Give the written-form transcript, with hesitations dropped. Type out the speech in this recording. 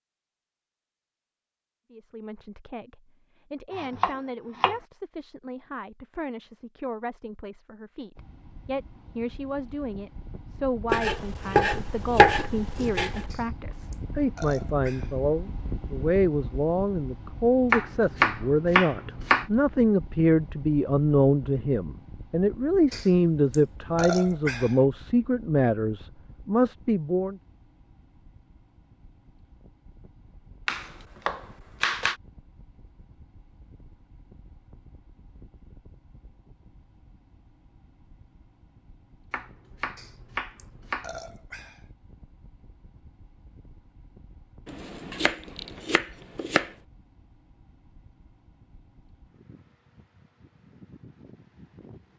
Previously mentioned keg, and Anne found that it was just sufficiently high to furnish a secure resting place for her feet. Yet here she was doing it. So wide sometimes is the gulf between theory and practice. "Faith, my fine fellow, the way was long and the cold excessive, were they not?" Nothing appeared to be unknown to him, and it really seemed as if tidings of the most secret matters must be borne